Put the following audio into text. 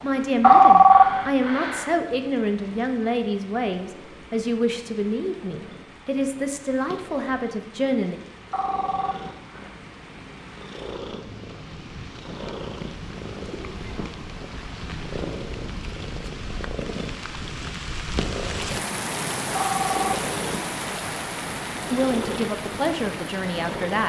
My dear madam, I am not so ignorant of young ladies' ways as you wish to believe me. It is this delightful habit of journaling. Willing to give up the pleasure of the journey after that.